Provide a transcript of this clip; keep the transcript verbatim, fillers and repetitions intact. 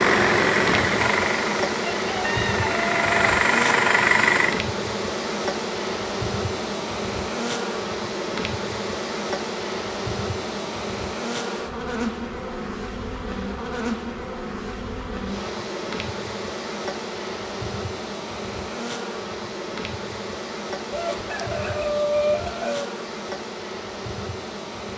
(no speech)